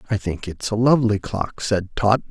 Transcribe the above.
"I think it's a lovely clock," said Tot.